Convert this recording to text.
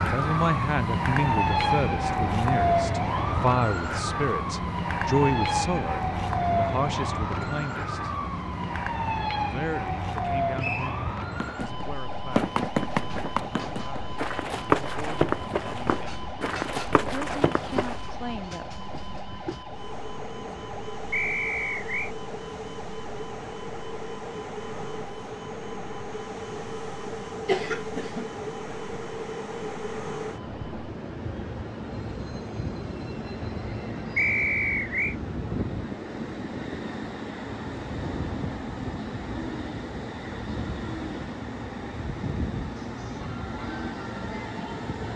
Over my hand hath mingled the furthest with the nearest, fire with spirit, joy with sorrow, and the harshest with the kindest. Verily, there came down upon me as it were a cloud. Rosie cannot claim though.